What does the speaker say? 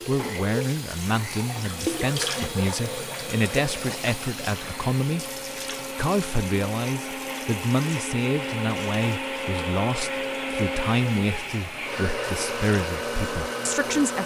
were wearing a mountain had dispensed with music in a desperate effort at economy, Kouff had realised that money saved in that way was lost through time wasted with dispirited people. Restrictions of